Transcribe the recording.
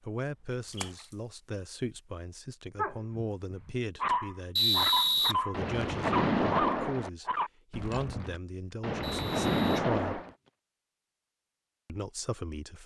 Aware persons lost their suits by insisting upon more than appeared to be their due before the judges of the causes. He granted them the indulgence of a second trial. He would not suffer me to